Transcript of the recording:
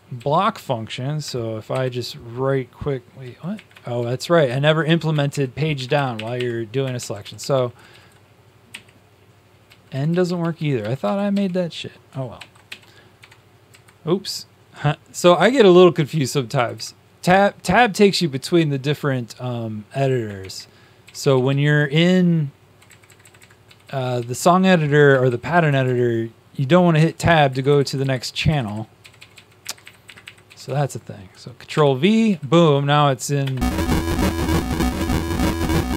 block function. So if I just right quick, wait, what? Oh, that's right. I never implemented page down while you're doing a selection. So N doesn't work either. I thought I made that shit. Oh, well. Oops. So I get a little confused sometimes. Tab takes you between the different editors. So when you're in the song editor or the pattern editor, you don't want to hit tab to go to the next channel. So that's a thing. So Control V, boom, now it's in